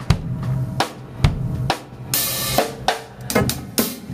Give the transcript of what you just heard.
(no speech)